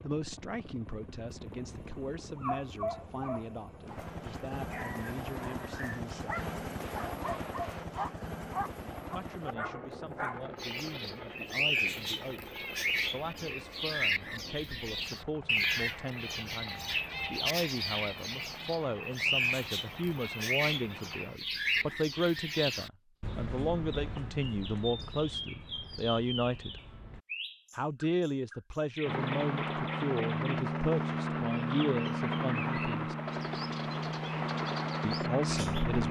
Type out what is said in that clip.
The most striking protest against the coercive measures finally adopted was that of Major Anderson himself. Matrimony should be something like the union of the ivy and the oak. The latter is firm and capable of supporting its more tender companion. The ivy, however, must follow in some measure the humours and windings of the oak, but they grow together, and the longer they continue, the more closely they are united. How dearly is the pleasure of a moment procured when it is purchased by years of unhappiness. Also, it is